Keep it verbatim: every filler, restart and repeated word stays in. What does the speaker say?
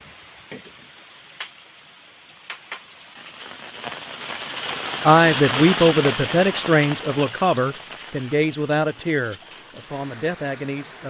Eyes that weep over the pathetic strains of Le Corbusier can gaze without a tear upon the death agonies of